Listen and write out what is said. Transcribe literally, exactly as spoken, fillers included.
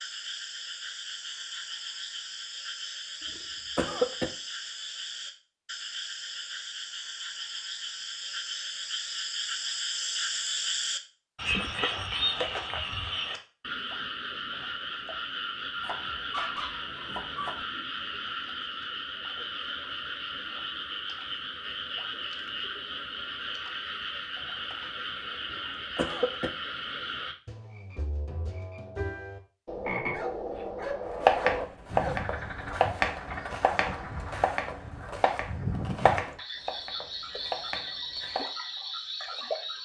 (no speech)